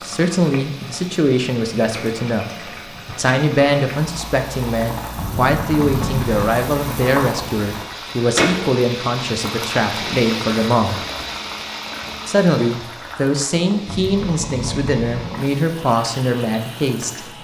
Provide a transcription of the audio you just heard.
Certainly, the situation was desperate enough. A tiny band of unsuspecting men, quietly awaiting the arrival of their rescuer, who was equally unconscious of the trap laid for them all. Suddenly, those same keen instincts within her made her pause in her mad haste,